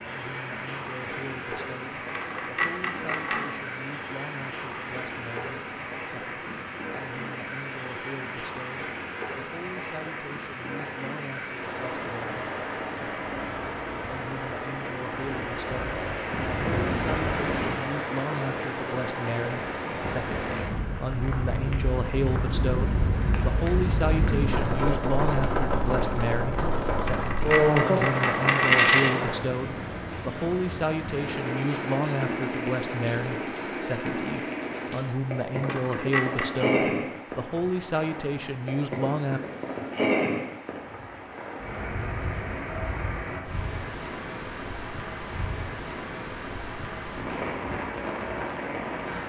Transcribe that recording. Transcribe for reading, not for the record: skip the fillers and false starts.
On whom the angel a hail bestowed, the holy salutation used long after the Blessed Mary. Second, on whom the angel a hail bestowed, the holy salutation used long after the Blessed Mary. Second, on whom the angel a hail bestowed, the holy salutation used long after.